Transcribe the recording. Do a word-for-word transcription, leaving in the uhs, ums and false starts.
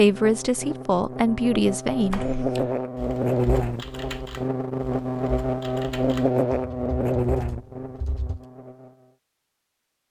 Favor is deceitful, and beauty is vain.